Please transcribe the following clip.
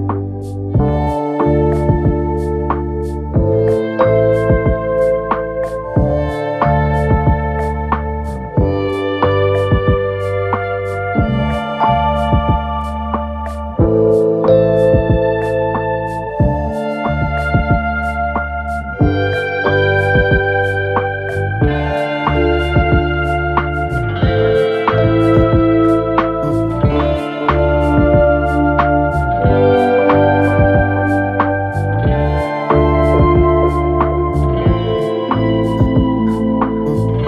(no speech)